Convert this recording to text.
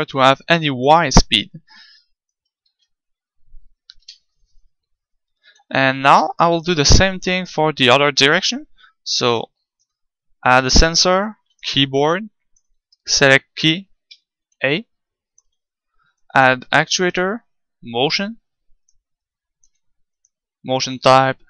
to have any Y speed. And now I will do the same thing for the other direction. So add a sensor, keyboard, select key A, add actuator, motion type